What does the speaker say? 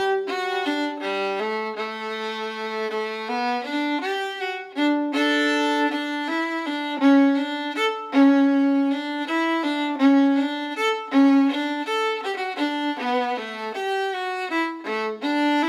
(no speech)